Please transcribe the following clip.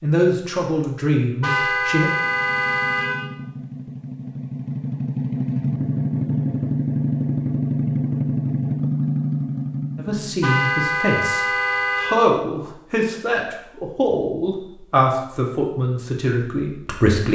In those troubled dreams she... never seen his face. "How is that all?" asked the footman satirically. "Briskly.